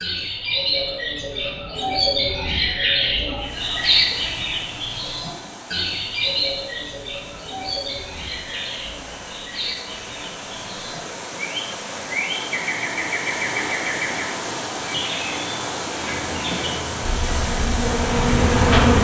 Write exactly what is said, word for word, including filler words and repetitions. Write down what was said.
(no speech)